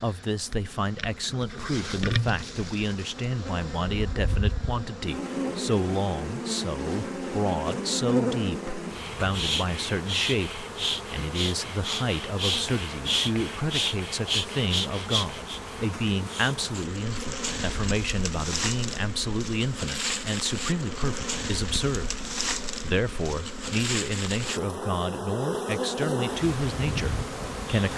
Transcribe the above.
Of this, they find excellent proof in the fact that we understand by body a definite quantity, so long, so broad, so deep, bounded by a certain shape, and it is the height of absurdity to predicate such a thing of God, a being absolutely infinite. Affirmation about a being absolutely infinite and supremely perfect is absurd. Therefore, neither in the nature of God nor externally to his nature can a